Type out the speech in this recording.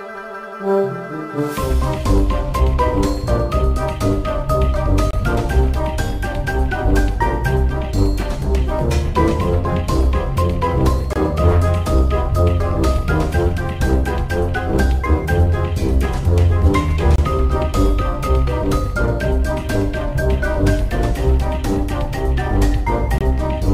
(no speech)